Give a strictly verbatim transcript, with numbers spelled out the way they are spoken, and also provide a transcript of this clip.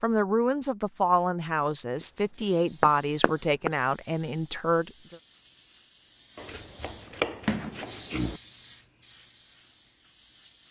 From the ruins of the fallen houses, fifty-eight bodies were taken out and interred.